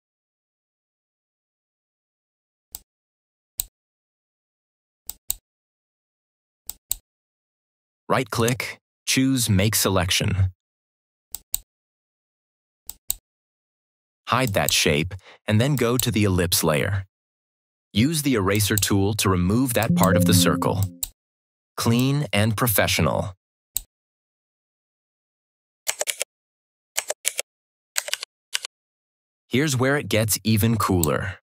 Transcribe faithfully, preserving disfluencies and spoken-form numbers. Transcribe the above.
Right-click, choose Make Selection. Hide that shape, and then go to the ellipse layer. Use the eraser tool to remove that part of the circle. Clean and professional. Here's where it gets even cooler.